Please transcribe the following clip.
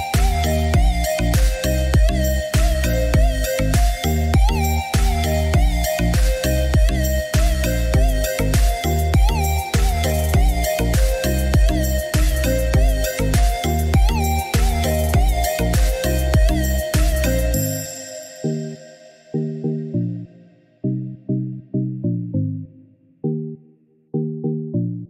(no speech)